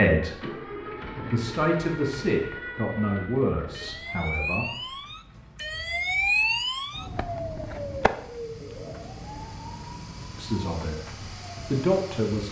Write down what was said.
The state of the sick got no worse, however. Of it. The doctor was